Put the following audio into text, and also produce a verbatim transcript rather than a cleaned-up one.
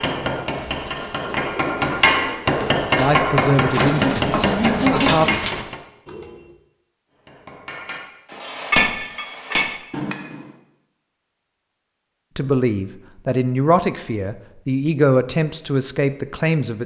Life-preservative instincts are part to believe that in neurotic fear, the ego attempts to escape the claims of